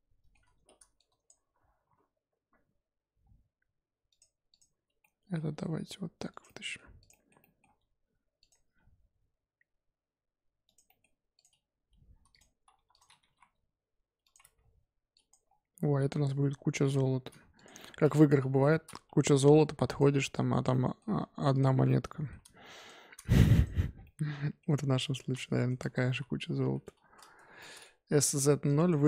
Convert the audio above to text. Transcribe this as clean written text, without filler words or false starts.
Это давайте вот так вытащим. О, это у нас будет куча золота. Как в играх бывает, куча золота, подходишь там, а там одна монетка. Вот в нашем случае, наверное, такая же куча золота. SZ0